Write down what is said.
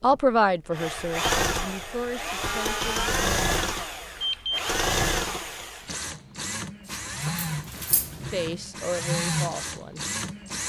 I'll provide for her, sir. And the forest is face or a very false one.